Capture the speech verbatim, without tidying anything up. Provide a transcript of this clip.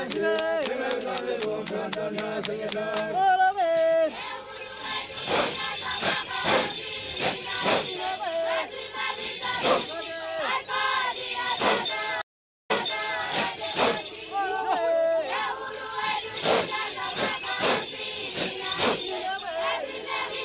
(no speech)